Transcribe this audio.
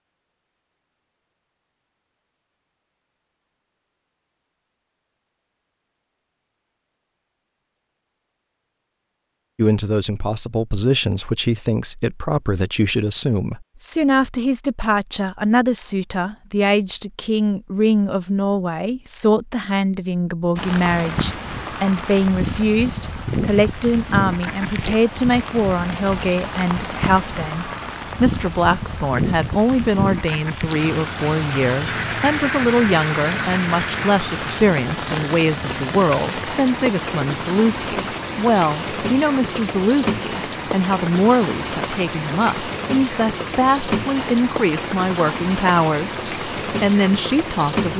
You into those impossible positions which he thinks it proper that you should assume. Soon after his departure, another suitor, the aged King Ring of Norway, sought the hand of Ingeborg in marriage, and being refused, collected an army and prepared to make war on Helge and Halfdan. Mr. Blackthorne had only been ordained 3 or 4 years, and was a little younger and much less experienced in the ways of the world than Sigismund Zaluski. Well, you know Mr. Zaluski, and how the Morleys have taken him up, means that vastly increased my working powers. And then she talked of